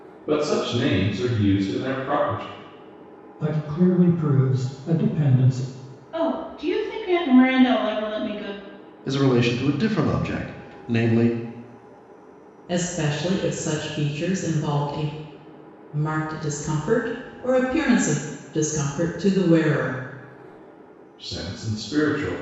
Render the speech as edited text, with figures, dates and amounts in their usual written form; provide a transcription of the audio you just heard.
but such names are used in their property. But clearly proves a dependency. Oh, do you think Aunt Miranda will ever let me go? Is a relation to a different object, namely, especially if such features involve a marked discomfort or appearance of discomfort to the wearer. Sense and spiritual.